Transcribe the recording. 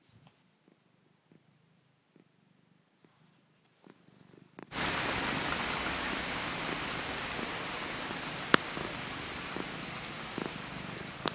(no speech)